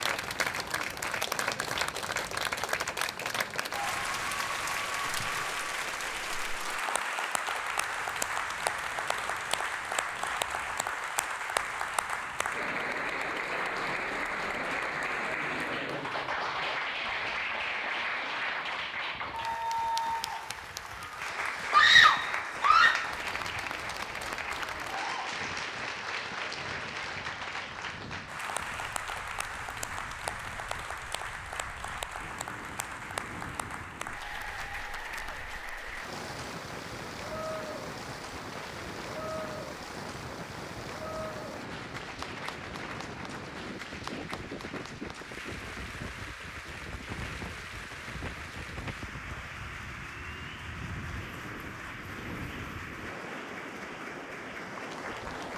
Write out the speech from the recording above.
(no speech)